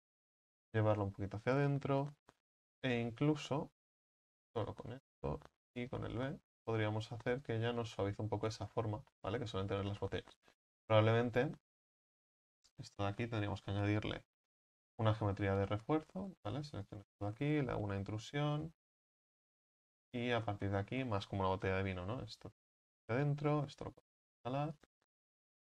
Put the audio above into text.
llevarlo un poquito hacia adentro, e incluso, solo con esto y con el B, podríamos hacer que ya nos suavice un poco esa forma, ¿vale? Que suelen tener las botellas. Probablemente, esto de aquí tendríamos que añadirle una geometría de refuerzo, ¿vale? Selecciono esto de aquí, le hago una intrusión, y a partir de aquí, más como una botella de vino, ¿no? Esto hacia adentro, esto lo podemos instalar.